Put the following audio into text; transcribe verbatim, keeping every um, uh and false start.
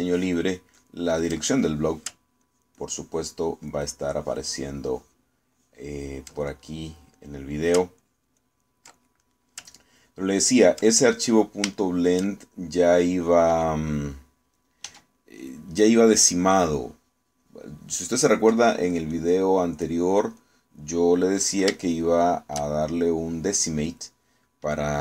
diseño libre. La dirección del blog, por supuesto, va a estar apareciendo eh, por aquí en el video. Pero le decía, ese archivo .blend ya iba, um, ya iba decimado. Si usted se recuerda, en el video anterior yo le decía que iba a darle un decimate para